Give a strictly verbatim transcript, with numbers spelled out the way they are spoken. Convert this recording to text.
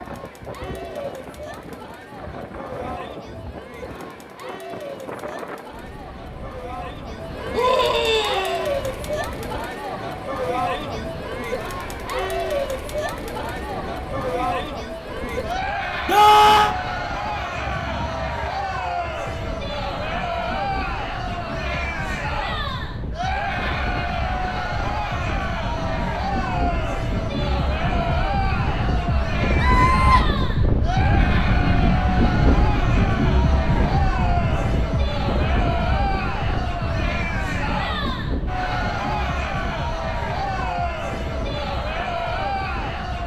(no speech)